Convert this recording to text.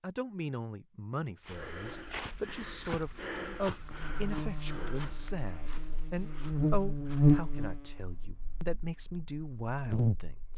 I don't mean only money fairies, but just sort of ineffectual and sad. And, oh, how can I tell you? That makes me do wild things.